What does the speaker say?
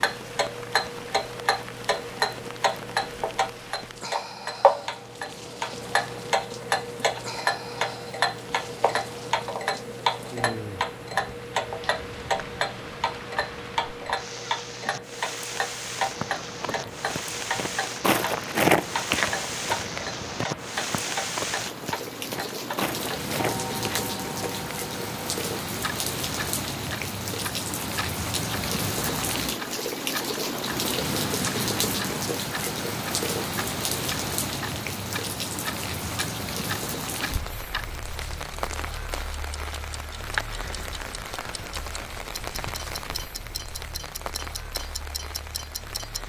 (no speech)